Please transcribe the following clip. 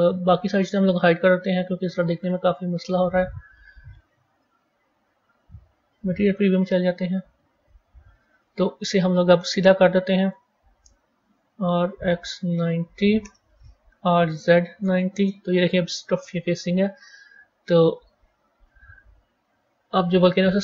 बाकी सारी चीज़ें हम लोग हाइड करते हैं क्योंकि इस तरह देखने में काफ़ी मसला हो रहा है। मटेरियल प्रीव्यू में चले जाते हैं तो इसे हम लोग अब सीधा कर देते हैं और X90 और Z90। तो ये देखिए अब स्टफ ये फेसिंग है। तो अब जो वोल्केनो